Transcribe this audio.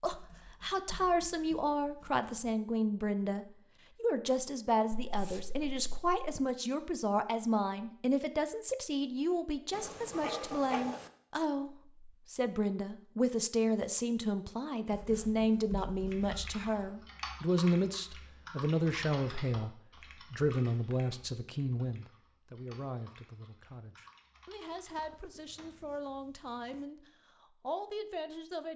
"Oh, how tiresome you are!" cried the sanguine Brenda. "You are just as bad as the others, and it is quite as much your bazaar as mine, and if it doesn't succeed you will be just as much to blame." "Oh," said Brenda, with a stare that seemed to imply that this name did not mean much to her. It was in the midst of another shower of hail, driven on the blasts of a keen wind, that we arrived at the little cottage. "He has had possession for a long time, and all the advantages of a